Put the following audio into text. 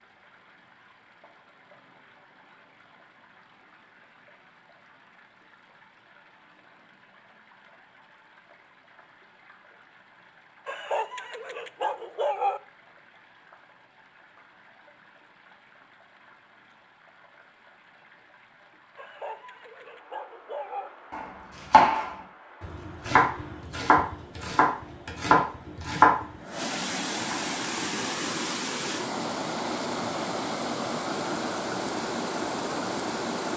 (no speech)